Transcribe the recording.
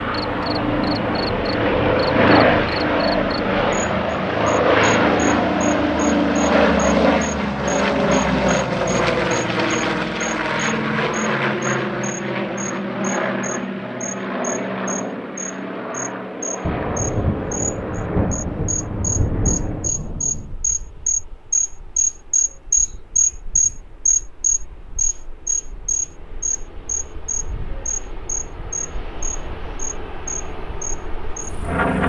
(no speech)